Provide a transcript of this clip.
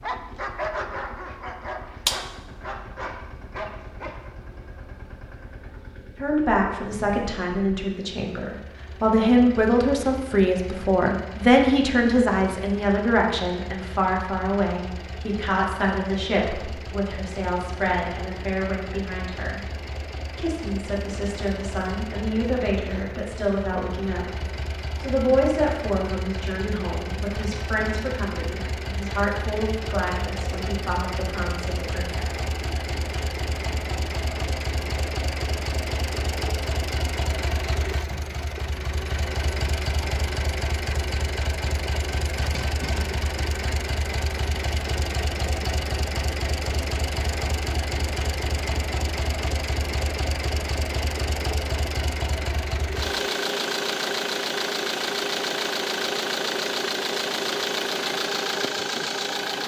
Turned back for the second time and entered the chamber, while the hen wriggled herself free as before. Then he turned his eyes in the other direction, and far, far away, he caught sight of the ship, with her sails spread and a fair wind behind her. "Kiss me," said the sister of the sun, and the youth obeyed her, but still without looking up. So the boy set forth on his journey home, with his friends for company, and his heart full of gladness when he thought of the promise of the princess.